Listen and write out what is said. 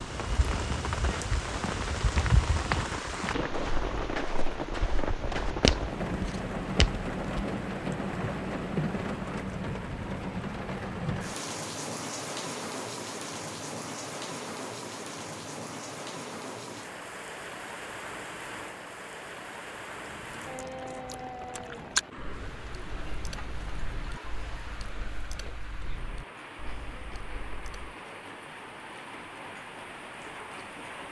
(no speech)